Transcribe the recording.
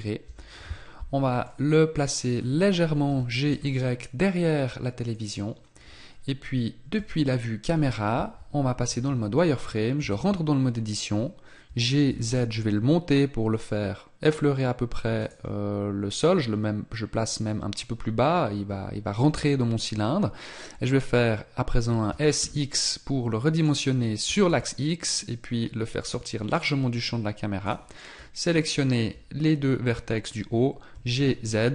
degrés. On va le placer légèrement GY derrière la télévision. Et puis, depuis la vue caméra, on va passer dans le mode wireframe. Je rentre dans le mode édition. GZ, je vais le monter pour le faire effleurer à peu près le sol. Je place même un petit peu plus bas. Il va rentrer dans mon cylindre. Et je vais faire à présent un SX pour le redimensionner sur l'axe X et puis le faire sortir largement du champ de la caméra. Sélectionner les deux vertex du haut, GZ,